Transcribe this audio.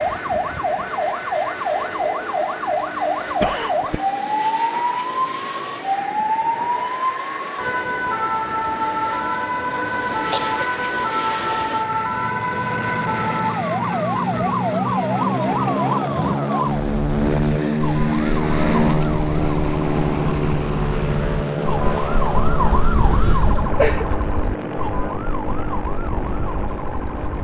(no speech)